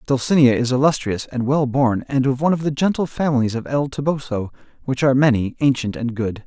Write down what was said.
Dulcinea is illustrious and well-born, and of one of the gentle families of El Toboso, which are many, ancient, and good.